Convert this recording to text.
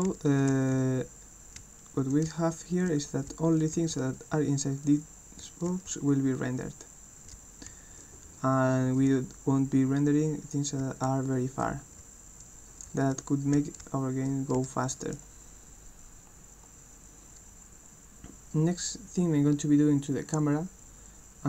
what we have here is that only things that are inside this box will be rendered, and we won't be rendering things that are very far. That could make our game go faster. Next thing I'm going to be doing to the camera